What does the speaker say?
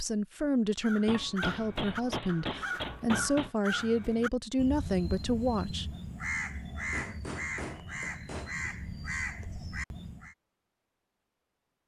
hopes and firm determination to help her husband, and so far she had been able to do nothing but to watch.